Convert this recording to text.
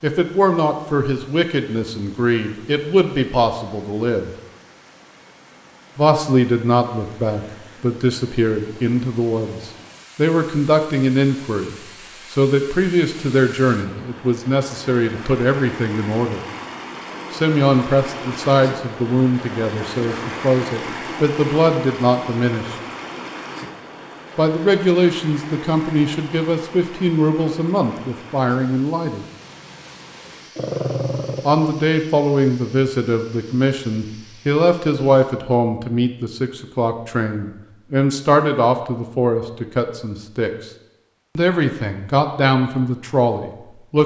If it were not for his wickedness and greed, it would be possible to live. Vasily did not look back, but disappeared into the woods. They were conducting an inquiry, so that previous to their journey it was necessary to put everything in order. Semyon pressed the sides of the wound together so as to close it, but the blood did not diminish. By the regulations, the company should give us 15 rubles a month with firing and lighting. On the day following the visit of the commission, he left his wife at home to meet the 6 o'clock train and started off to the forest to cut some sticks. Everything got down from the trolley.